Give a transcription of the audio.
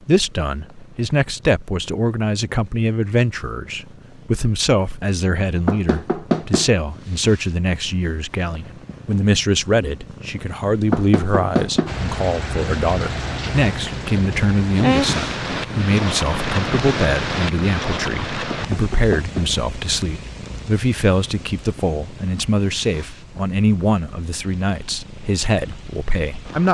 This done, his next step was to organize a company of adventurers, with himself as their head and leader, to sail in search of the next year's galleon. When the mistress read it, she could hardly believe her eyes and called for her daughter. Next came the turn of the youngest son, who made himself a comfortable bed under the apple tree and prepared himself to sleep. But if he fails to keep the foal and its mother safe on any one of the 3 nights, his head will pay.